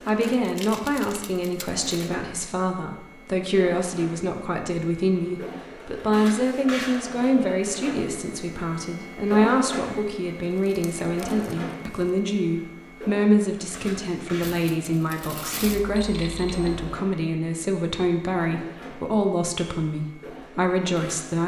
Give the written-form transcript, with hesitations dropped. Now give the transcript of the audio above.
I began not by asking any question about his father, though curiosity was not quite dead within me, but by observing that he was grown very studious since we parted, and I asked what book he had been reading so intently. Jacqueline the Jew. Murmurs of discontent from the ladies in my box, who regretted their sentimental comedy and their silver-toned Barry, were all lost upon me. I rejoiced that